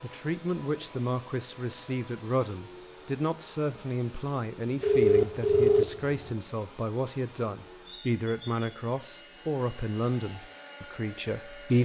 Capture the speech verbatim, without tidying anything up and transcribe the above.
The treatment which the Marquis received at Rudham did not certainly imply any feeling that he had disgraced himself by what he had done, either at Manor Cross or up in London. Creature, even